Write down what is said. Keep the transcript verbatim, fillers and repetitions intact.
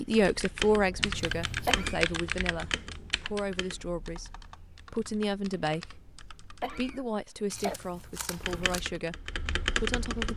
Beat the yolks of four eggs with sugar and flavour with vanilla. Pour over the strawberries. Put in the oven to bake. Beat the whites to a stiff froth with some pulverised sugar. Put on top of the